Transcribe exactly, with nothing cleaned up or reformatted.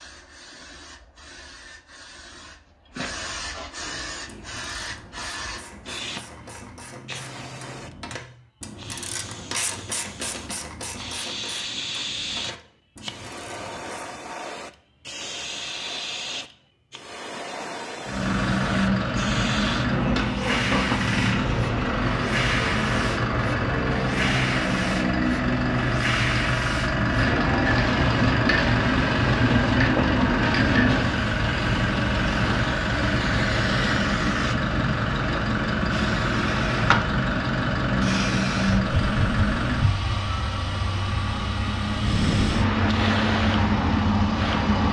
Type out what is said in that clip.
(no speech)